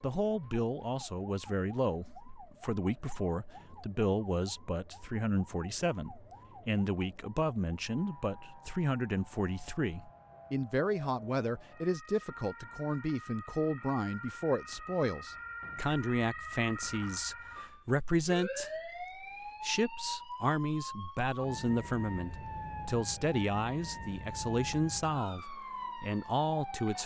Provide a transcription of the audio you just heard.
The whole bill also was very low. For the week before, the bill was but $347, and the week above mentioned, but $343. In very hot weather, it is difficult to corn beef in cold brine before it spoils. Kondriak fancies represent ships, armies, battles in the firmament, till steady eyes the exhalation solve, and all to its